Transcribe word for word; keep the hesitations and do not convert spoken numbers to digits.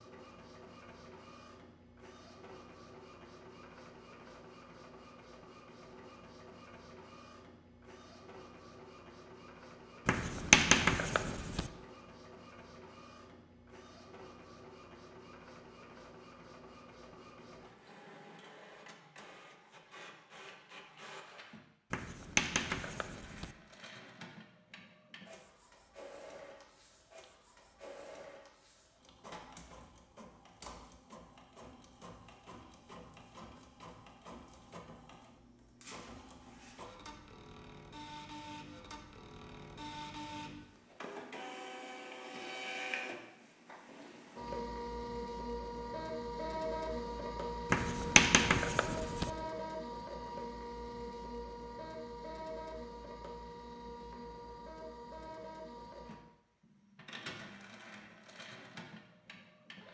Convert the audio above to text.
(no speech)